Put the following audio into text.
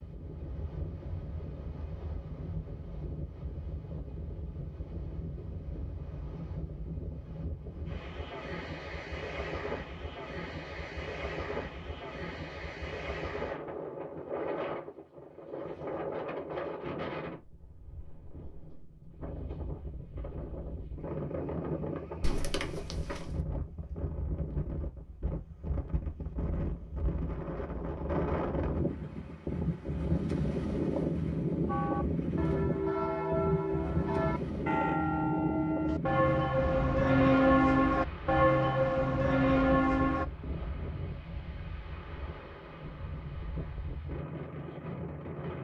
(no speech)